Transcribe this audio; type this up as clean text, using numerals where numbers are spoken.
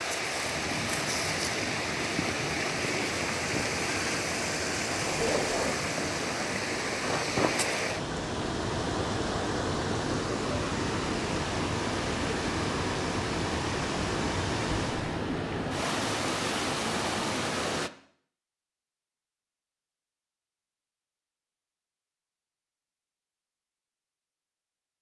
(no speech)